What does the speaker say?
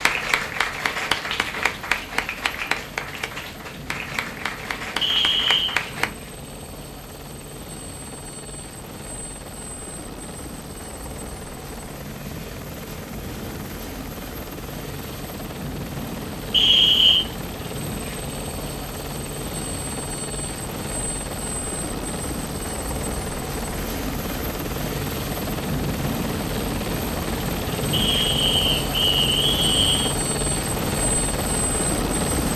(no speech)